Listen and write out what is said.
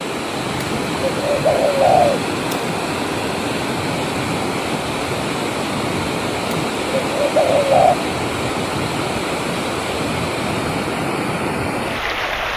(no speech)